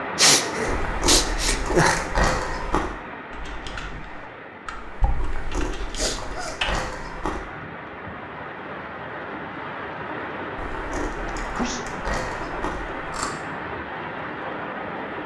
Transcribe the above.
Push.